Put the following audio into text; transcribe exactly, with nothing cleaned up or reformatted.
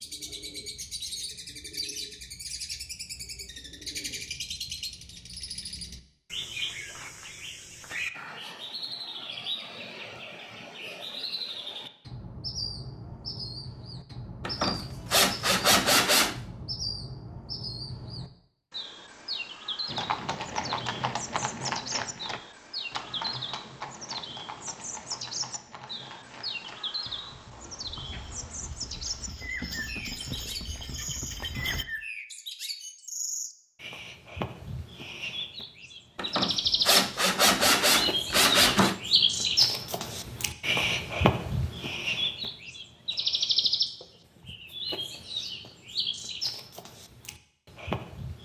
(no speech)